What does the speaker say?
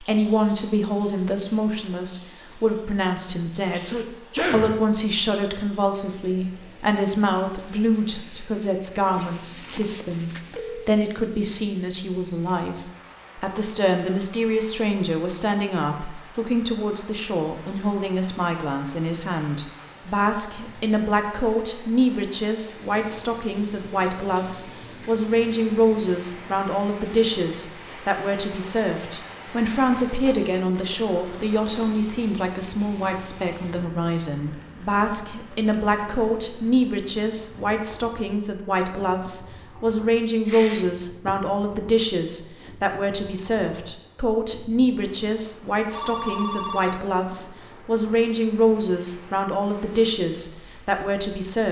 Anyone to behold him thus motionless would have pronounced him dead. All at once he shuddered convulsively, and his mouth, glued to Cosette's garments, kissed them. Then it could be seen that he was alive. At the stern the mysterious stranger was standing up, looking towards the shore and holding a spyglass in his hand. Basque, in a black coat, knee breeches, white stockings and white gloves, was arranging roses round all of the dishes that were to be served. When Franz appeared again on the shore, the yacht only seemed like a small white speck on the horizon. Basque, in a black coat, knee breeches, white stockings and white gloves, was arranging roses round all of the dishes that were to be served. Coat, knee breeches, white stockings and white gloves, was arranging roses round all of the dishes that were to be served.